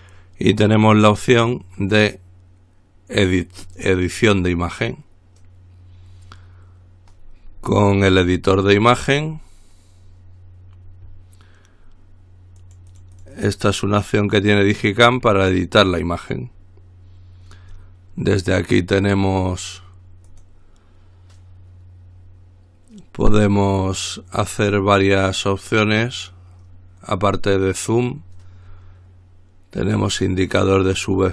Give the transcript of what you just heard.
y tenemos la opción de edición de imagen. Con el editor de imagen, esta es una opción que tiene Digicam para editar la imagen. Desde aquí podemos hacer varias opciones. Aparte de zoom, tenemos indicador de